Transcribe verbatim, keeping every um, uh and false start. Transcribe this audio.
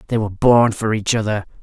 They were born for each other.